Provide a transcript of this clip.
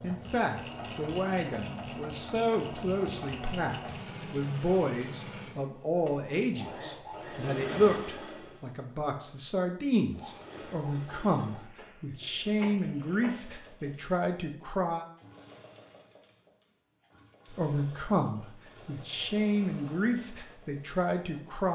In fact, the wagon was so closely packed with boys of all ages that it looked like a box of sardines. Overcome with shame and grief, they tried to cry. Overcome with shame and grief, they tried to cry.